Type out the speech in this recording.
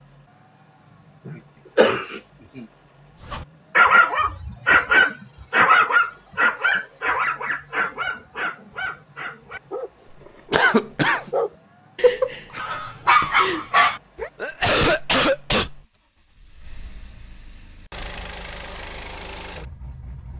(no speech)